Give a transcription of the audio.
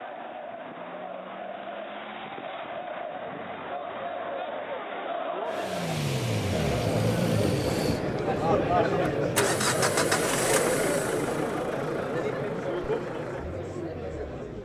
(no speech)